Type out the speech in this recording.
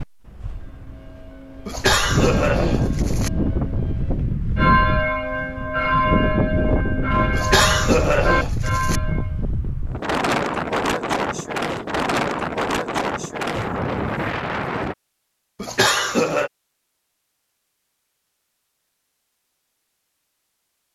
(no speech)